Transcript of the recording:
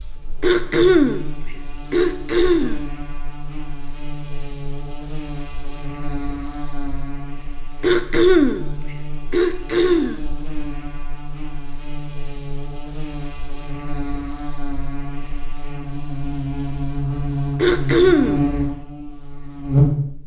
(no speech)